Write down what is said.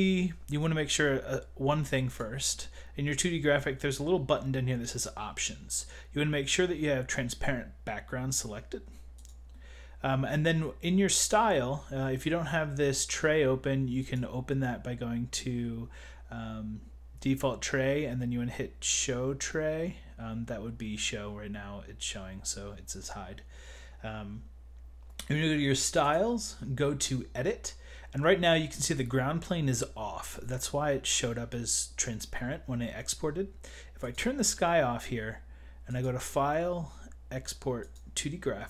You want to make sure one thing first. In your 2D graphic, there's a little button down here that says Options. You want to make sure that you have transparent background selected. And then in your style, if you don't have this tray open, you can open that by going to default tray, and then you want to hit show tray. That would be show. Right now it's showing, so it says hide. You're going to go to your styles, go to edit, and right now you can see the ground plane is off. That's why it showed up as transparent when I exported. If I turn the sky off here and I go to File, Export 2D Graphic,